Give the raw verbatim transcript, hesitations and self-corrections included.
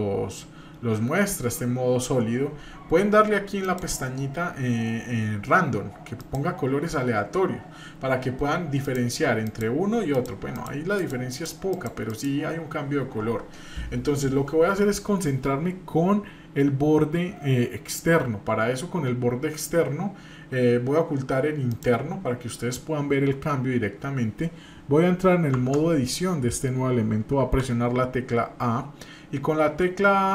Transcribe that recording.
los, los muestra este modo sólido, pueden darle aquí en la pestañita eh, en random, que ponga colores aleatorios, para que puedan diferenciar entre uno y otro. Bueno, ahí la diferencia es poca, pero sí hay un cambio de color. Entonces lo que voy a hacer es concentrarme con el borde eh, externo. Para eso, con el borde externo eh, voy a ocultar el interno para que ustedes puedan ver el cambio directamente. Voy a entrar en el modo edición de este nuevo elemento, voy a presionar la tecla A y con la tecla A